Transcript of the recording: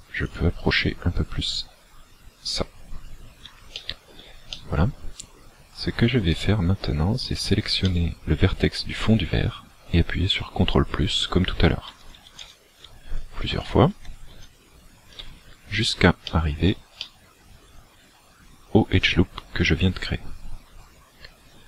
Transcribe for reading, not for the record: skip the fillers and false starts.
je peux approcher un peu plus ça. Voilà. Ce que je vais faire maintenant, c'est sélectionner le vertex du fond du verre et appuyer sur CTRL+, comme tout à l'heure. Plusieurs fois, jusqu'à arriver au edge loop que je viens de créer.